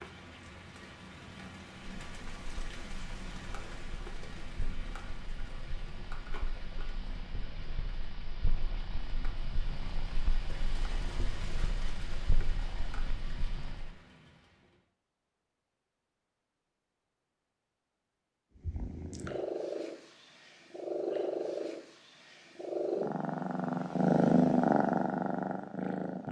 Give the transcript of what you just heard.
(no speech)